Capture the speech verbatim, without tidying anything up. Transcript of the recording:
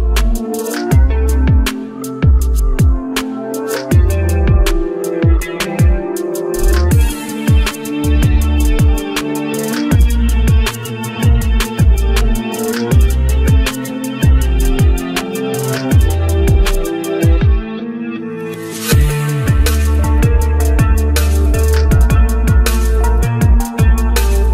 (no speech)